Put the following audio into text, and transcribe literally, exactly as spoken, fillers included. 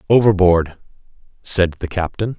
"Overboard," said the captain.